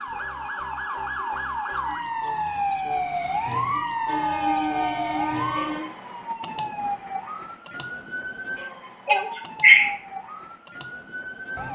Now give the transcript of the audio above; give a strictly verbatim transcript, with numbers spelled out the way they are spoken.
(no speech)